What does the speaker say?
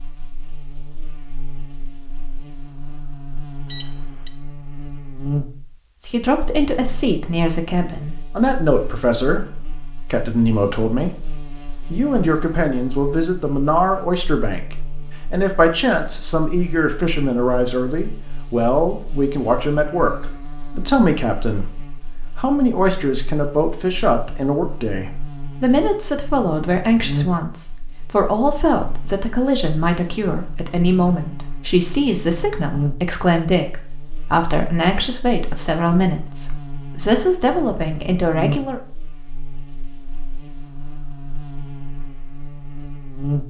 He dropped into a seat near the cabin. On that note, Professor, Captain Nemo told me, you and your companions will visit the Manar Oyster Bank. And if by chance some eager fisherman arrives early, well, we can watch him at work. But tell me, Captain, how many oysters can a boat fish up in a workday? The minutes that followed were anxious ones, for all felt that a collision might occur at any moment. She sees the signal, exclaimed Dick, after an anxious wait of several minutes. This is developing into a regular...